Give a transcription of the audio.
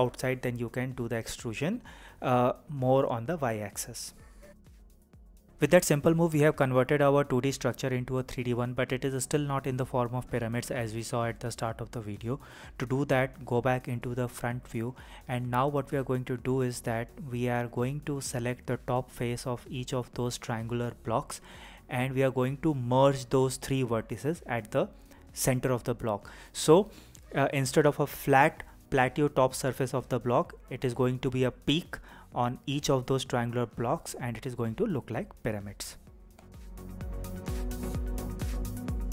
outside, then you can do the extrusion more on the y-axis. With that simple move, we have converted our 2D structure into a 3D one, but it is still not in the form of pyramids as we saw at the start of the video. To do that, go back into the front view, and now what we are going to do is that we are going to select the top face of each of those triangular blocks, and we are going to merge those 3 vertices at the center of the block. So instead of a flat plateau top surface of the block, it is going to be a peak on each of those triangular blocks, and it is going to look like pyramids.